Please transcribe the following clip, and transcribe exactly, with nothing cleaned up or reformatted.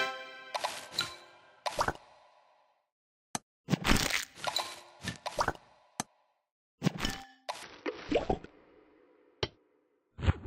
(no speech)